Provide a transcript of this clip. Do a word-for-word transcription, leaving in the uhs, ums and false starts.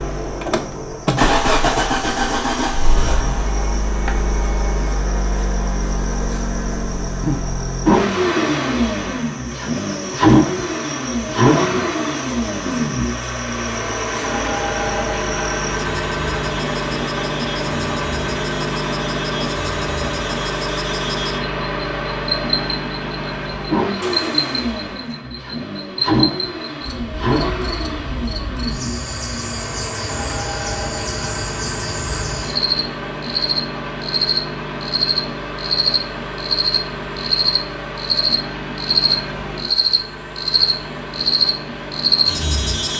(no speech)